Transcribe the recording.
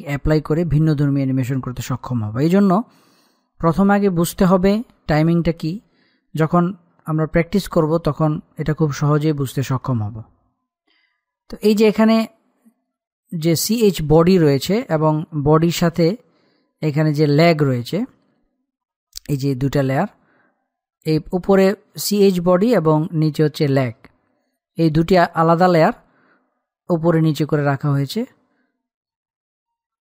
Apply করে ভিন্নধর্মী animation করতে সক্ষম হব। এই জন্য প্রথমে আগে বুঝতে হবে টাইমিংটা কি। যখন আমরা প্র্যাকটিস করব তখন এটা খুব সহজেই বুঝতে সক্ষম হব। তো এই যে এখানে যে CH বডি রয়েছে এবং বডির সাথে এখানে যে লেগ রয়েছে, এই যে দুটা লেয়ার, এই উপরে CH বডি এবং নিচে হচ্ছে লেগ, এই দুটি আলাদা লেয়ার উপরে নিচে করে রাখা হয়েছে।